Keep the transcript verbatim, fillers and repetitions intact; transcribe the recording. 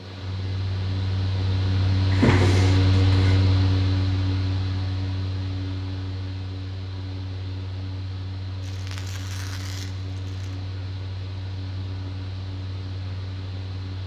(no speech)